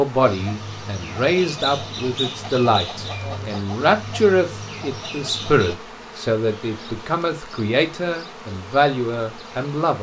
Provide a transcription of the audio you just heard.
body and raised up with its delight, enraptureth it the spirit, so that it becometh creator and valuer and lover.